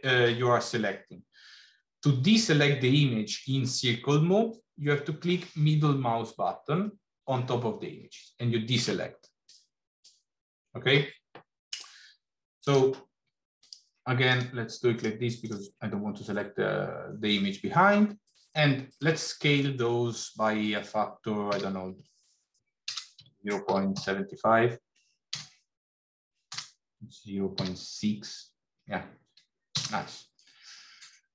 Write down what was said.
you are selecting. To deselect the image in circle mode, you have to click middle mouse button on top of the image and you deselect. Okay. So again, let's do it like this because I don't want to select the image behind. And let's scale those by a factor, I don't know, 0.75, 0.6. Yeah, nice.